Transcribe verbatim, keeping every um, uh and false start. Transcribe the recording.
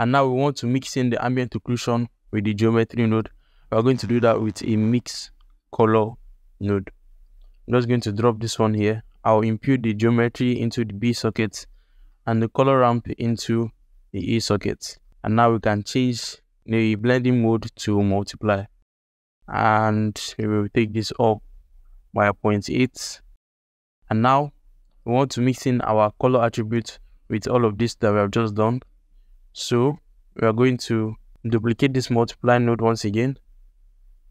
And now we want to mix in the ambient occlusion with the geometry node. We're going to do that with a mix color node. I'm just going to drop this one here. I'll impute the geometry into the B socket and the color ramp into the A socket. And now we can change the blending mode to multiply. And we will take this up by zero point eight. And now we want to mix in our color attribute with all of this that we have just done. So we are going to duplicate this multiply node once again.